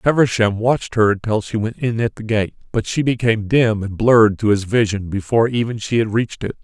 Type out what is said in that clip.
Feversham watched her until she went in at the gate, but she became dim and blurred to his vision before even she had reached it.